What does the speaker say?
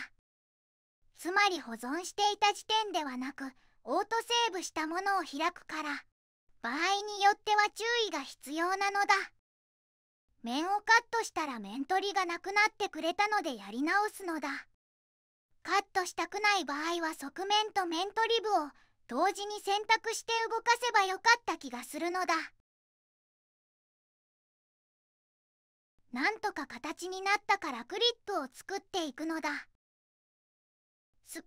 つまり保存していた時点ではなく、オートセーブしたものを開くから、場合によっては注意が必要なのだ。面をカットしたら面取りがなくなってくれたのでやり直すのだ。カットしたくない場合は側面と面取り部を同時に選択して動かせばよかった気がするのだ。なんとか形になったからクリップを作っていくのだ。ス